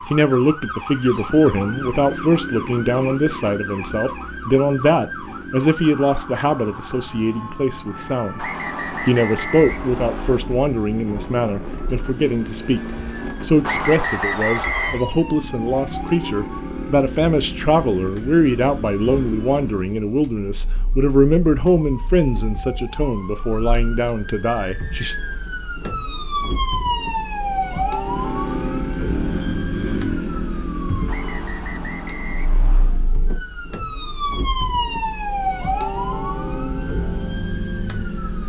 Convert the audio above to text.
He never looked at the figure before him without first looking down on this side of himself, then on that, as if he had lost the habit of associating place with sound. He never spoke without first wandering in this manner, then forgetting to speak. So expressive it was of a hopeless and lost creature that a famished traveler, wearied out by lonely wandering in a wilderness, would have remembered home and friends in such a tone before lying down to die.